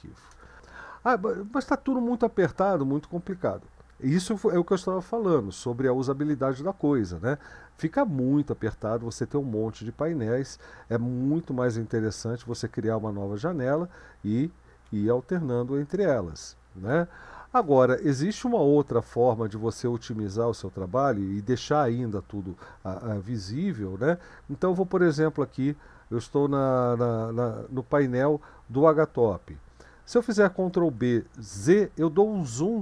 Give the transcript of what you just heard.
Mas está tudo muito apertado, muito complicado. Isso é o que eu estava falando, sobre a usabilidade da coisa, né? Fica muito apertado você ter um monte de painéis, é muito mais interessante você criar uma nova janela e ir alternando entre elas, né? Agora, existe uma outra forma de você otimizar o seu trabalho e deixar ainda tudo visível, né? Então eu vou, por exemplo, aqui, eu estou no painel do HTOP. Se eu fizer Ctrl+B, Z, eu dou um zoom